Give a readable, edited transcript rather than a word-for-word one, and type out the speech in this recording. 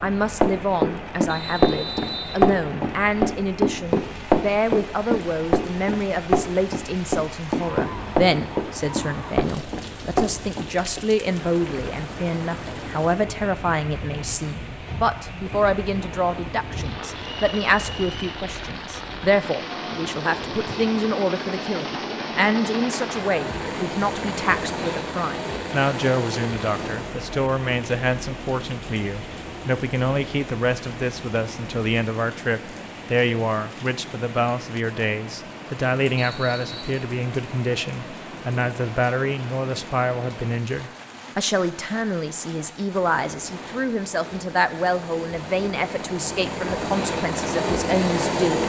I must live on, as I have lived, alone, and, in addition, bear with other woes the memory of this latest insult and horror." "Then," said Sir Nathaniel, "let us think justly and boldly, and fear nothing, however terrifying it may seem. But, before I begin to draw deductions, let me ask you a few questions. Therefore, we shall have to put things in order for the killing, and in such a way that we cannot be taxed with a crime." "Now, Joe," resumed the doctor, "there still remains a handsome fortune for you, and if we can only keep the rest of this with us until the end of our trip, there you are, rich for the balance of your days." The dilating apparatus appeared to be in good condition, and neither the battery nor the spiral had been injured. "I shall eternally see his evil eyes as he threw himself into that well-hole in a vain effort to escape from the consequences of his own misdoing,"